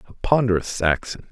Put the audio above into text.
a ponderous Saxon.